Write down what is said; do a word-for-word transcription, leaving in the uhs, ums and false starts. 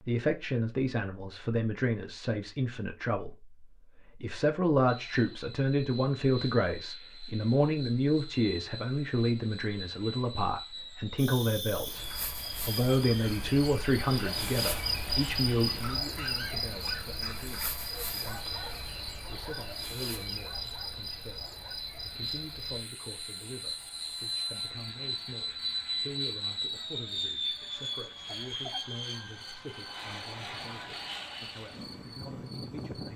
The affection of these animals for their madrinas saves infinite trouble. If several large troops are turned into one field to graze, in the morning the mule steers have only to lead the madrinas a little apart and tinkle their bells. Although there may be two or three hundred together, each mule immediately rings the bell that the madrina is on. We set off early in the morning to Conchfeld, and continued to follow the course of the river, which had become very small, till we arrived at the foot of the ridge that separates the waters flowing into the Pacific and Atlantic Ocean. However, it is not an individual